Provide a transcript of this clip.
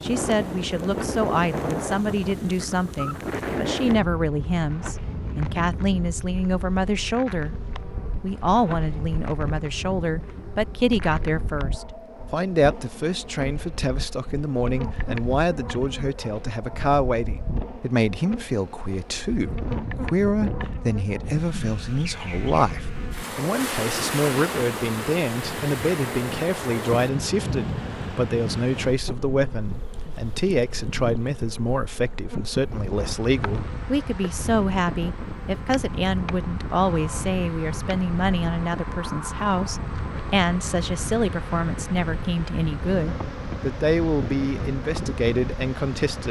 She said we should look so idle if somebody didn't do something, but she never really hems, and Kathleen is leaning over Mother's shoulder. We all wanted to lean over Mother's shoulder, but Kitty got there first. Find out the first train for Tavistock in the morning and wire the George Hotel to have a car waiting. It made him feel queer too, queerer than he had ever felt in his whole life. In one place a small river had been dammed and the bed had been carefully dried and sifted, but there was no trace of the weapon, and TX had tried methods more effective and certainly less legal. We could be so happy if Cousin Ann wouldn't always say we are spending money on another person's house, and such a silly performance never came to any good. But they will be investigated and contested.